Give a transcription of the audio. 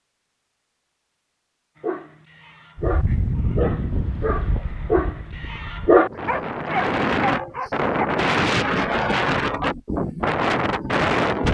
(no speech)